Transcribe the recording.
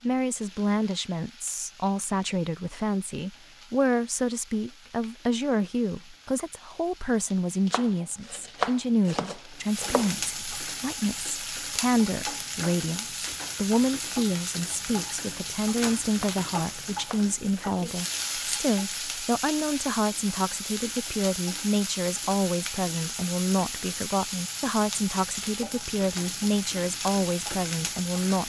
Marius's blandishments, all saturated with fancy, were, so to speak, of azure hue. Cosette's whole person was ingenuousness, ingenuity, transparency, lightness, candor, radiance. The woman feels and speaks with the tender instinct of the heart, which is infallible. Still, though unknown to hearts intoxicated with purity, nature is always present and will not be forgotten. The hearts intoxicated with purity, nature is always present and will not